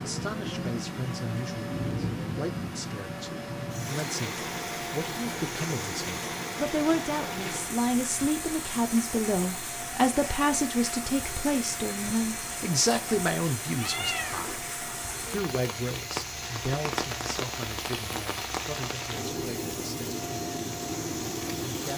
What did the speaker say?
Astonished by his friend's unusual news, Lightning stared too. Red said, "What do you think become of this man?" But they were doubtless lying asleep in the cabins below, as the passage was to take place during the night. Exactly my own views, Mr. Potter. Here Wag rose, and balancing himself on his wooden leg, fluttered up to his leg with a stick.